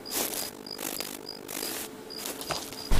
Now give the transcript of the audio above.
(no speech)